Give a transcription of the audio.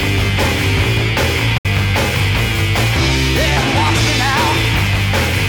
(no speech)